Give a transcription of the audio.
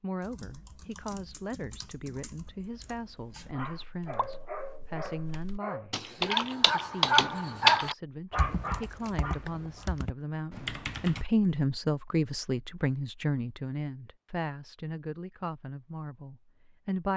Moreover, he caused letters to be written to his vassals and his friends, passing none by, bidding them to see the end of this adventure. He climbed upon the summit of the mountain, and pained himself grievously to bring his journey to an end, fast in a goodly coffin of marble, and by